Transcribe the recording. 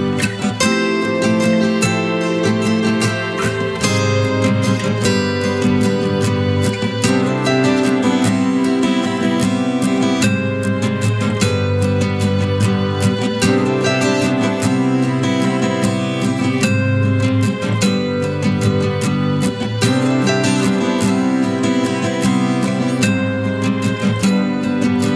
(no speech)